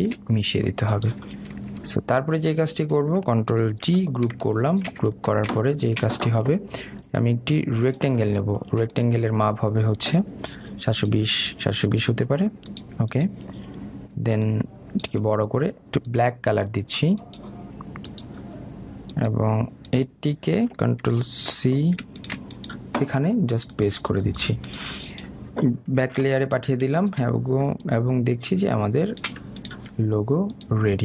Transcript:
মিশিয়ে দিতে হবে। সো তারপরে যে কাজটি করব, কন্ট্রোল জি গ্রুপ করলাম। গ্রুপ করার পরে যে কাজটি হবে, আমি একটি রেক্ট্যাঙ্গেল নেব। রেক্ট্যাঙ্গেলের মাপ হবে হচ্ছে 720 হতে পারে। ওকে, দেন এটিকে বড় করে একটু ব্ল্যাক কালার দিচ্ছি এবং এটিকে কন্ট্রোল সি এখানে জাস্ট পেস্ট করে দিচ্ছি। ব্যাক লেয়ারে পাঠিয়ে দিলাম এবং দেখছি যে আমাদের লোগো রেডি।